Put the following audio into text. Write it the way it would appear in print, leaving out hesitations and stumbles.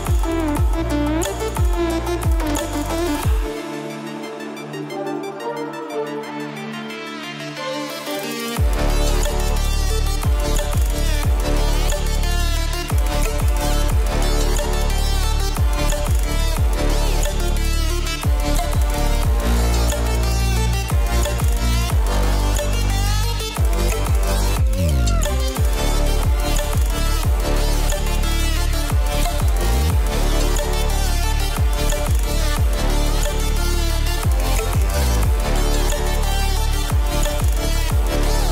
(no speech)